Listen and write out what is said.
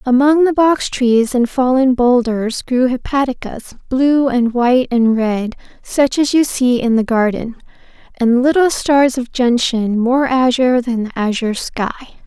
Among the box trees and fallen boulders grew hepaticas, blue and white and red, such as you see in the garden, and little stars of gentian more azure than the azure sky.